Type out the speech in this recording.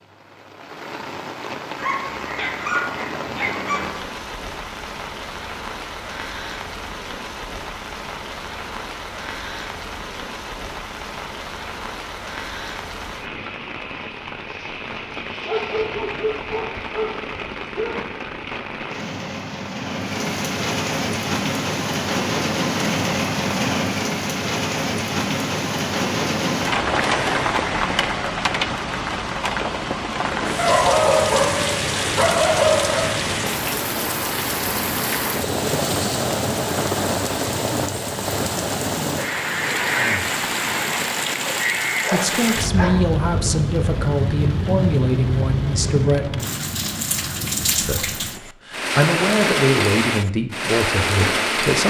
It strikes me you'll have some difficulty in formulating one, Mr. Breton. I'm aware that we're wading in deep water here, but